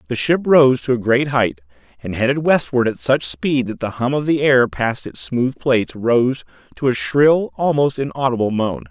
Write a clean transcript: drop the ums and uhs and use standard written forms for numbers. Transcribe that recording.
The ship rose to a great height and headed westward at such speed that the hum of the air past its smooth plates rose to a shrill, almost inaudible moan.